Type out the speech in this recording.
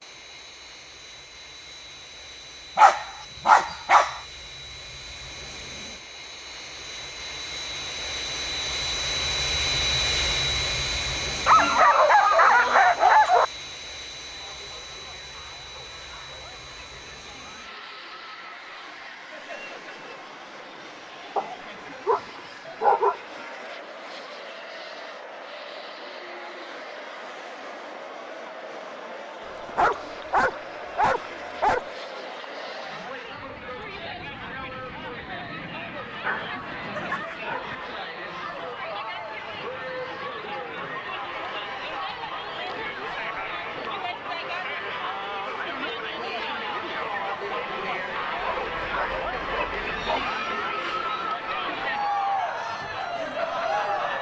(no speech)